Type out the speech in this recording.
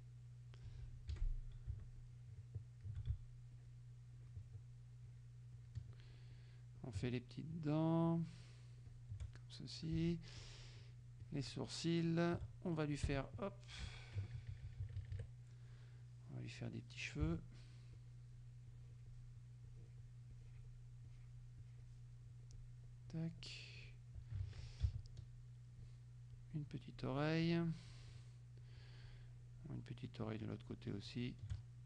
On fait les petites dents, comme ceci. Les sourcils, on va lui faire, hop, on va lui faire des petits cheveux. Tac. Une petite oreille. Une petite oreille de l'autre côté aussi.